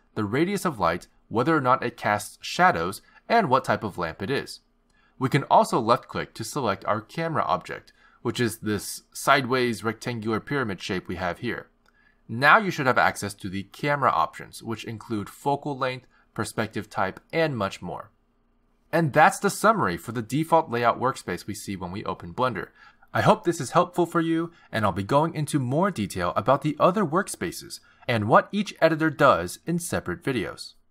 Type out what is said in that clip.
the radius of light, whether or not it casts shadows, and what type of lamp it is. We can also left-click to select our camera object, which is this sideways rectangular pyramid shape we have here. Now you should have access to the camera options, which include focal length, perspective type, and much more. And that's the summary for the default layout workspace we see when we open Blender. I hope this is helpful for you, and I'll be going into more detail about the other workspaces and what each editor does in separate videos.